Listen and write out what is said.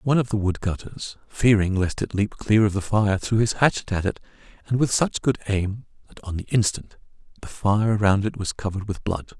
One of the woodcutters, fearing lest it leap clear of the fire, threw his hatchet at it, and with such good aim that on the instant the fire around it was covered with blood.